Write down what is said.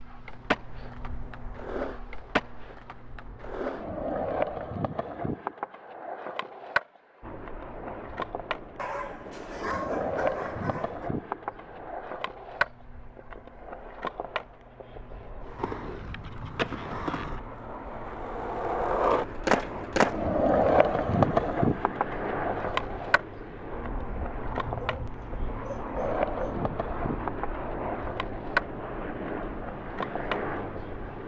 (no speech)